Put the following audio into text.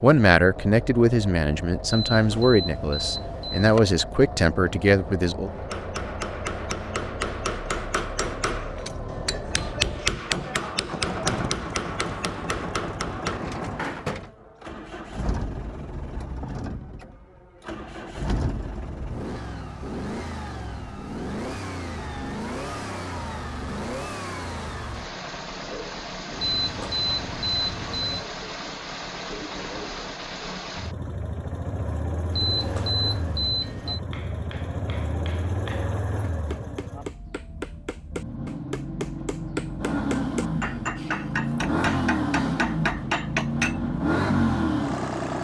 One matter connected with his management sometimes worried Nicholas, and that was his quick temper together with his old...